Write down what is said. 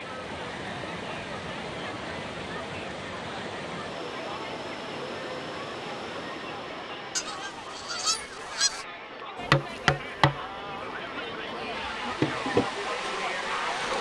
(no speech)